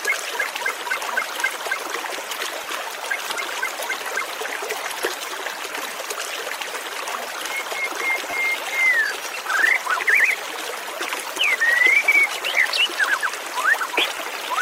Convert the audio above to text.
(no speech)